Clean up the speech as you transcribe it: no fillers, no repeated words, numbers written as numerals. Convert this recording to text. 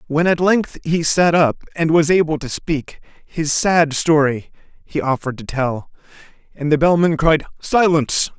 When at length he sat up and was able to speak, his sad story he offered to tell, and the bellman cried, "Silence!"